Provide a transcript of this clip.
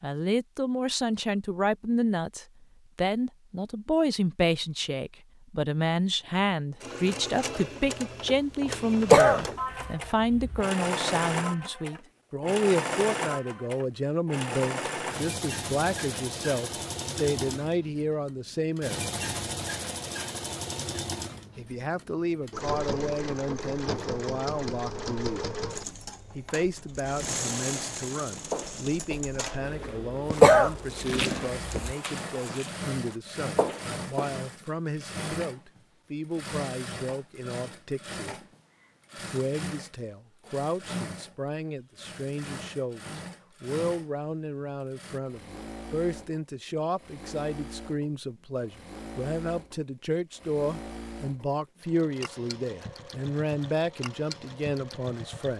A little more sunshine to ripen the nut. Then, not a boy's impatient shake, but a man's hand reached up to pick it gently from the burr and find the kernel sound and sweet. For only a fortnight ago, a gentleman burnt just as black as yourself stayed a night here on the same errand. If you have to leave a cart or wagon untended for a while, lock the wheel. He faced about and commenced to run, leaping in a panic alone and unpursued across the naked desert into the sun, while from his throat feeble cries broke in off-tick-tick. He wagged his tail, crouched and sprang at the stranger's shoulders, whirled round and round in front of him, burst into sharp, excited screams of pleasure, ran up to the church door and barked furiously there, then ran back and jumped again upon his friend.